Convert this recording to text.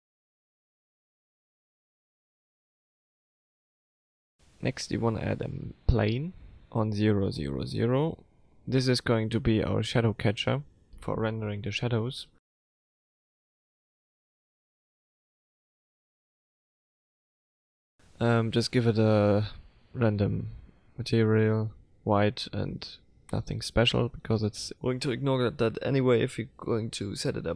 Next, you want to add a plane on 0, 0, 0. This is going to be our shadow catcher for rendering the shadows. Just give it a random material, white, and nothing special, because it's going to ignore that anyway if you're going to set it up